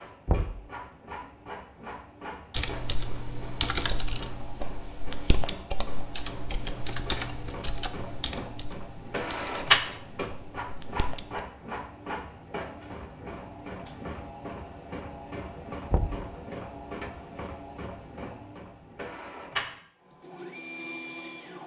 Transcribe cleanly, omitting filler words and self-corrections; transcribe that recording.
(no speech)